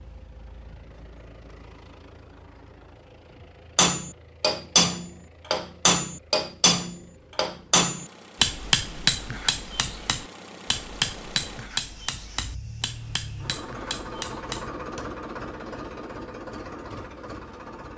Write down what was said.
(no speech)